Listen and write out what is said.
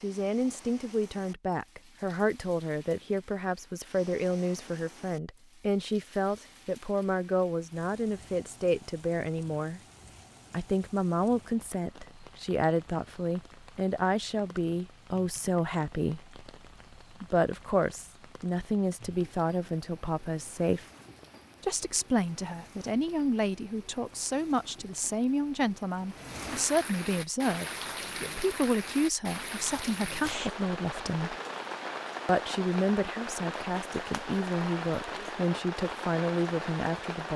Suzanne instinctively turned back. Her heart told her that here perhaps was further ill news for her friend, and she felt that poor Margot was not in a fit state to bear any more. "I think Mamma will consent," she added thoughtfully, "and I shall be, oh, so happy. But, of course, nothing is to be thought of until Papa is safe." "Just explain to her that any young lady who talks so much to the same young gentleman will certainly be observed, that people will accuse her of setting her cap at Lord Lufton." But she remembered how sarcastic and evil he looked when she took final leave of him after the ball.